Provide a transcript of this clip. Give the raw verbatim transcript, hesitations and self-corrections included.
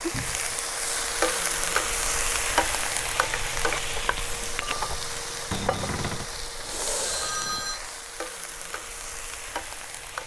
(no speech)